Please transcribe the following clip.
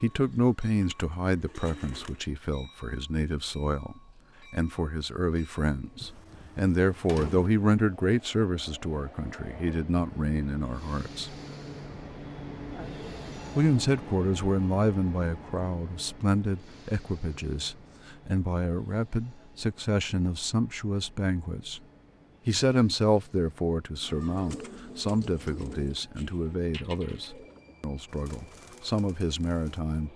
He took no pains to hide the preference which he felt for his native soil and for his early friends, and therefore, though he rendered great services to our country, he did not reign in our hearts. William's headquarters were enlivened by a crowd of splendid equipages and by a rapid succession of sumptuous banquets. He set himself, therefore, to surmount some difficulties and to evade others. Struggle. Some of his maritime